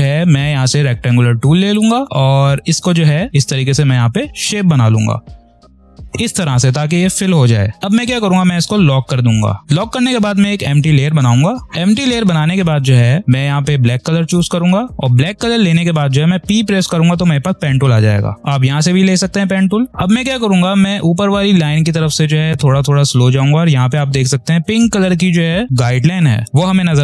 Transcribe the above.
है मैं यहाँ से रेक्टेंगुलर टूल ले लूंगा और इसको जो है इस तरीके से मैं यहाँ पे शेप बना लूंगा इस तरह से, ताकि ये फिल हो जाए। अब मैं क्या करूंगा, मैं इसको लॉक कर दूंगा। लॉक करने के बाद मैं एक एम्प्टी लेयर बनाऊंगा। एम्प्टी लेयर बनाने के बाद जो है मैं यहाँ पे ब्लैक कलर चूज करूंगा और ब्लैक कलर लेने के बाद जो है मैं P प्रेस करूंगा तो मेरे पास पेन टूल आ जाएगा। आप यहाँ से भी ले सकते हैं पेन टूल। अब मैं क्या करूंगा, मैं ऊपर वाली लाइन की तरफ से जो है थोड़ा थोड़ा स्लो जाऊंगा और यहाँ पे आप देख सकते हैं पिंक कलर की जो है गाइडलाइन है वो हमें नजर